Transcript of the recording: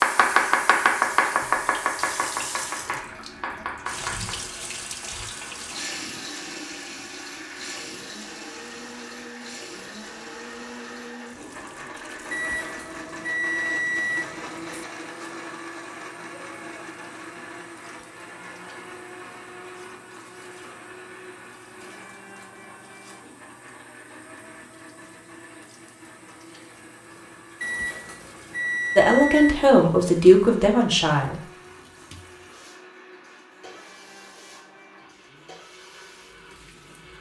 The elegant home of the Duke of Devonshire.